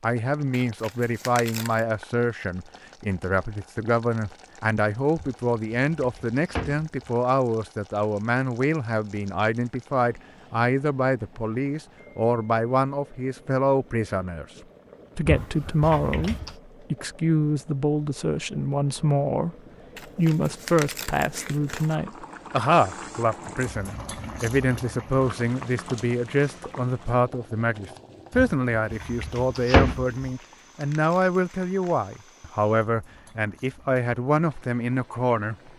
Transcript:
I have means of verifying my assertion, interrupted the governor, and I hope before the end of the next 24 hours that our man will have been identified either by the police or by one of his fellow prisoners. To get to tomorrow, excuse the bold assertion once more, you must first pass through tonight. Aha, laughed the prisoner, evidently supposing this to be a jest on the part of the magistrate. Certainly I refused all they offered me, and now I will tell you why. However, and if I had one of them in a corner,